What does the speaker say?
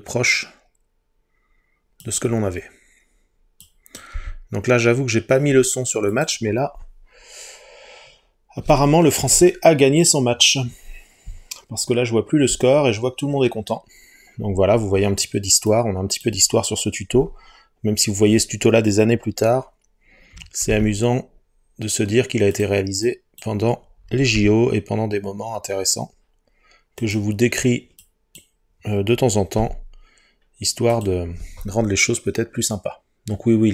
proche de ce que l'on avait. Donc là, j'avoue que j'ai pas mis le son sur le match, mais là, apparemment, le Français a gagné son match. Parce que là, je vois plus le score et je vois que tout le monde est content. Donc voilà, vous voyez un petit peu d'histoire, on a un petit peu d'histoire sur ce tuto. Même si vous voyez ce tuto-là des années plus tard, c'est amusant de se dire qu'il a été réalisé pendant les JO et pendant des moments intéressants que je vous décris de temps en temps, histoire de rendre les choses peut-être plus sympas. Donc oui,